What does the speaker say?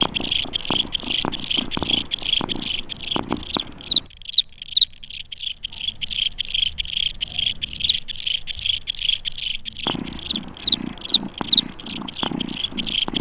(no speech)